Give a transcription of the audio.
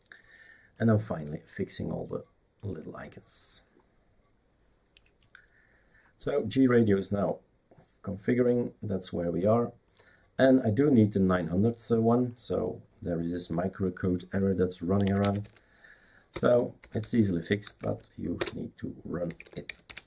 And now finally fixing all the little icons. So G-Radio is now configuring, that's where we are. And I do need the 900th one, so there is this microcode error that's running around. So it's easily fixed, but you need to run it.